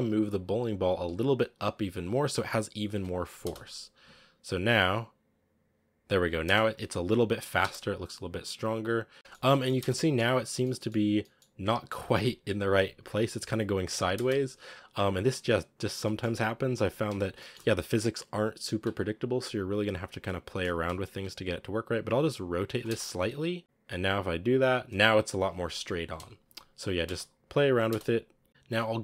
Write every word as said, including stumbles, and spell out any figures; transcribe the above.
move the bowling ball a little bit up even more so it has even more force. So now, there we go. Now it's a little bit faster. It looks a little bit stronger. Um, and you can see now it seems to be not quite in the right place. It's kind of going sideways. Um, and this just, just sometimes happens. I found that, yeah, the physics aren't super predictable. So you're really going to have to kind of play around with things to get it to work right. But I'll just rotate this slightly. And now if I do that, now it's a lot more straight on. So yeah, just play around with it. Now I'll